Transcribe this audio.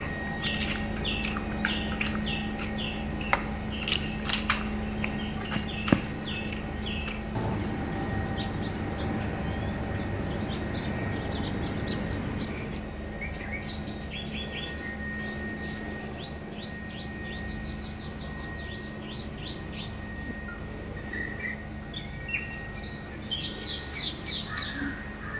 (no speech)